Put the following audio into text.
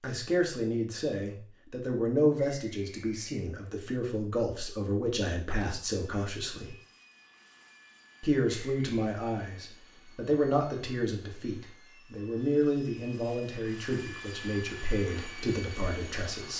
I scarcely need say that there were no vestiges to be seen of the fearful gulfs over which I had passed so cautiously. Tears flew to my eyes, but they were not the tears of defeat. They were merely the involuntary tribute which nature paid to the departed tresses.